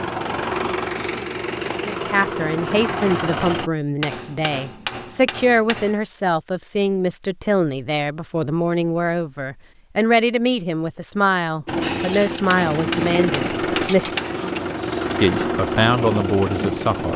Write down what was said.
Catherine hastened to the pump room the next day, secure within herself of seeing Mr. Tilney there before the morning were over, and ready to meet him with a smile. But no smile was demanded. It's found on the borders of Suffolk,